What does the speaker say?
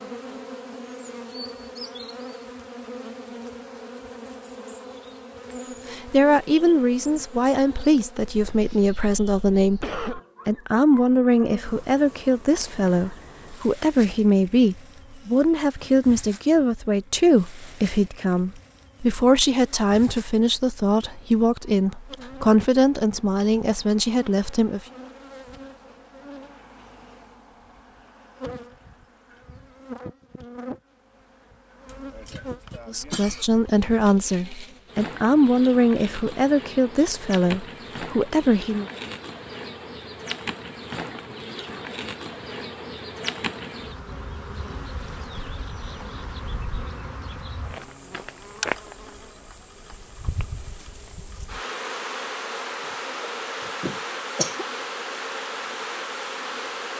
There are even reasons why I'm pleased that you've made me a present of the name, and I'm wondering if whoever killed this fellow, whoever he may be, wouldn't have killed Mr. Gilverthwaite too, if he'd come." Before she had time to finish the thought, he walked in, confident and smiling as when she had left him a few his question and her answer. "And I'm wondering if whoever killed this fellow, whoever he..."